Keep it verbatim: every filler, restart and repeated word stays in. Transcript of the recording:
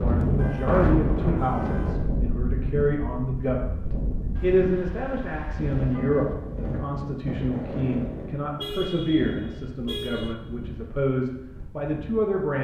are a majority of two houses in order to carry on the government. It is an established axiom in Europe that a constitutional king cannot persevere in a system of government which is opposed by the two other branches